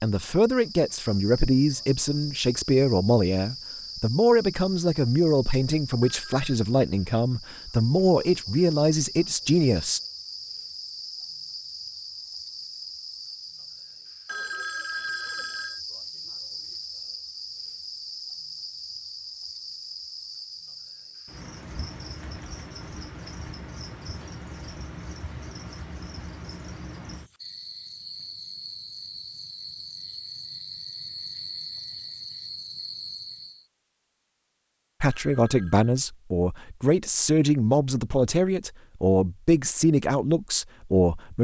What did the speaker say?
And the further it gets from Euripides, Ibsen, Shakespeare or Molière, the more it becomes like a mural painting from which flashes of lightning come, the more it realizes its genius. Patriotic banners, or great surging mobs of the proletariat, or big scenic outlooks, or